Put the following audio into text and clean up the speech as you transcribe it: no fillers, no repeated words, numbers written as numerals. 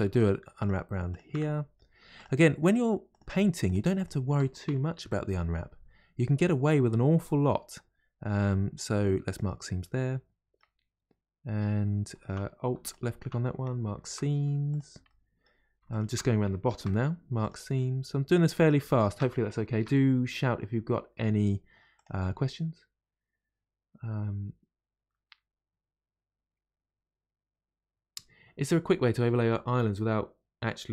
So do an unwrap around here. Again, when you're painting, you don't have to worry too much about the unwrap. You can get away with an awful lot. So let's mark seams there. And Alt, left click on that one, mark seams. I'm just going around the bottom now, mark seams. So I'm doing this fairly fast, hopefully that's okay. Do shout if you've got any questions. Is there a quick way to overlay our islands without actually